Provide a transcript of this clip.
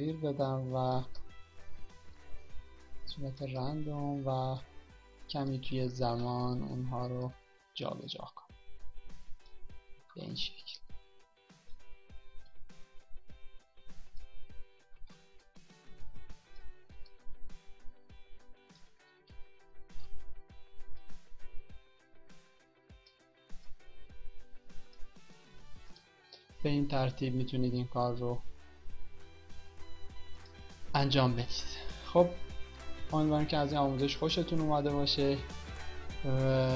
دادم و صورت رندوم و کمی توی زمان اونها رو جابجا کنم به این شکل. به این ترتیب میتونید این کار رو انجام بدید. خب امیدوارم که از این آموزش خوشتون اومده باشه.